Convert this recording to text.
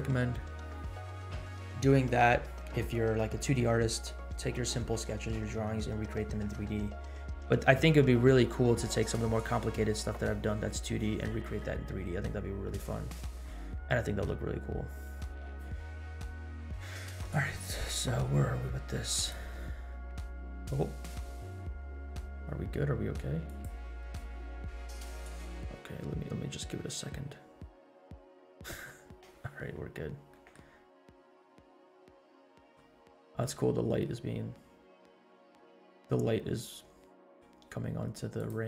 recommend doing that if you're like a 2D artist. Take your simple sketches, your drawings, and recreate them in 3D. But I think it'd be really cool to take some of the more complicated stuff that I've done that's 2D and recreate that in 3D. I think that'd be really fun. And I think that'll look really cool. All right, so where are we with this? Oh, are we good? Are we okay? Okay, let me just give it a second. All right, we're good. That's cool. The light is coming onto the ring.